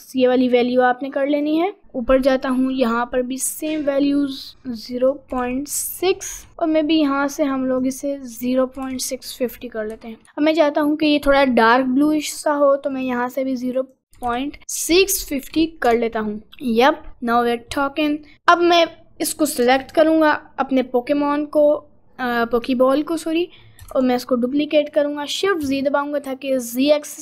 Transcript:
ये वाली वैल्यू आपने कर लेनी है। ऊपर जाता हूँ, यहाँ पर भी सेम वैल्यूज 0.6 और मैं भी यहाँ से हम लोग इसे 0.650 कर लेते हैं। अब मैं चाहता हूँ कि ये थोड़ा डार्क ब्लूइश सा हो, तो मैं यहाँ से भी 0.650 कर लेता हूँ। Yup, now we are talking. अब मैं इसको सिलेक्ट करूँगा अपने पोकेमॉन को, पोकीबॉल को सॉरी, और मैं इसको डुप्लीकेट करूँगा। शिफ्ट Z दबाऊँगा ताकि Z एक्सिस